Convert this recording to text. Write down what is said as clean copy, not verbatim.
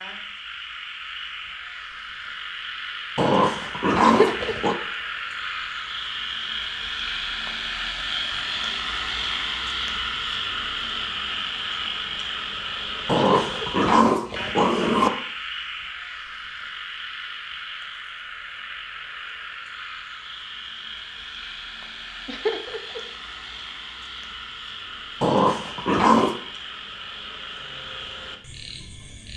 (no speech)